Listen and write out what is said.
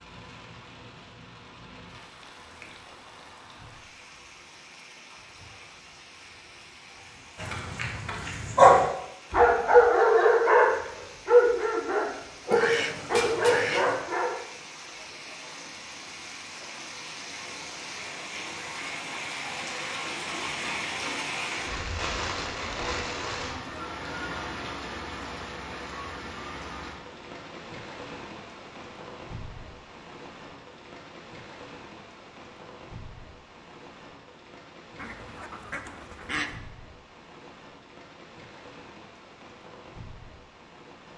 (no speech)